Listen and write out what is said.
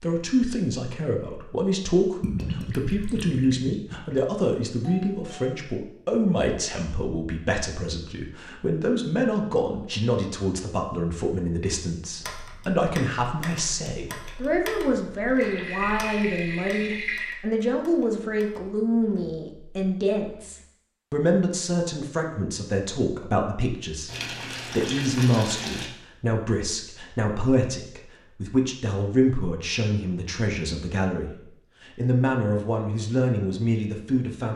There are two things I care about. One is talk with the people that amuse me, and the other is the reading of French books. Oh, my temper will be better presently. When those men are gone, she nodded towards the butler and footman in the distance, and I can have my say. The river was very wide and muddy, and the jungle was very gloomy and dense. I remembered certain fragments of their talk about the pictures, their easy mastery, now brisk, now poetic, with which Dalrymple had shown him the treasures of the gallery, in the manner of one whose learning was merely the food of